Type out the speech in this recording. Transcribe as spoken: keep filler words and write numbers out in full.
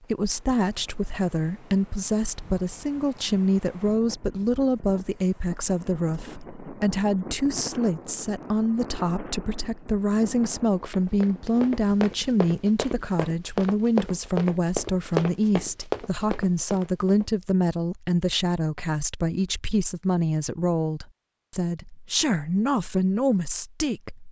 It was thatched with heather and possessed but a single chimney that rose but little above the apex of the roof, and had two slates set on the top to protect the rising smoke from being blown down the chimney into the cottage when the wind was from the west or from the east. The Hockins saw the glint of the metal and the shadow cast by each piece of money as it rolled. Said, "Sure 'nough, and no mistake.